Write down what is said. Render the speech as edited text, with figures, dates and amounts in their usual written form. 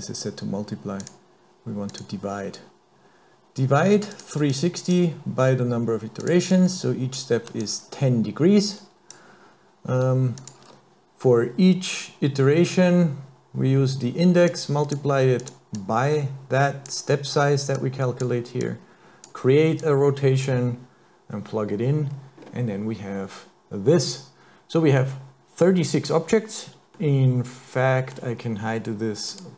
This is set to multiply. We want to divide. Divide 360 by the number of iterations, so each step is 10 degrees. For each iteration, we use the index, multiply it by that step size that we calculate here, create a rotation and plug it in, and then we have this. So we have 36 objects. In fact, I can hide this